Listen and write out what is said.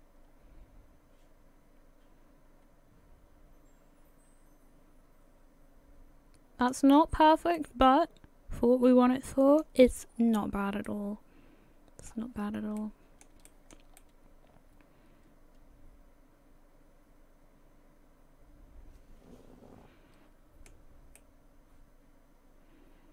That's not perfect, but for what we want it for, it's not bad at all. It's not bad at all.